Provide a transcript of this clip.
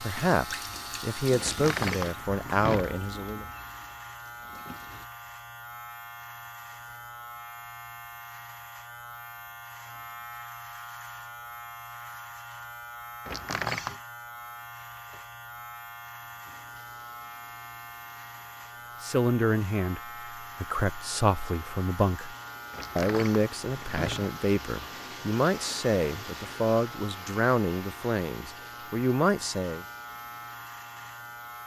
Perhaps, if he had spoken there for an hour in his illumination. Cylinder in hand, I crept softly from the bunk. I were mixed in a passionate vapor. You might say that the fog was drowning the flames, or you might say